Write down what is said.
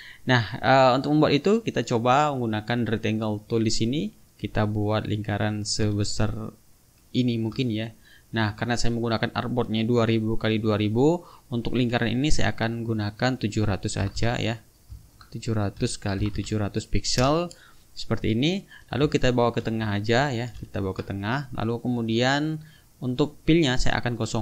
Nah, untuk membuat itu kita coba menggunakan rectangle tool di sini. Kita buat lingkaran sebesar ini mungkin ya. Nah, karena saya menggunakan artboardnya 2000 x 2000, untuk lingkaran ini saya akan gunakan 700 saja ya. 700 x 700 pixel seperti ini. Lalu kita bawa ke tengah aja ya. Kita bawa ke tengah. Lalu kemudian untuk fill-nya saya akan kosongkan